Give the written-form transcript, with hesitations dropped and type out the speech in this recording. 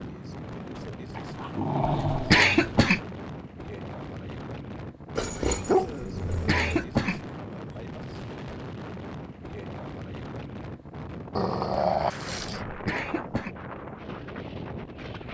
(no speech)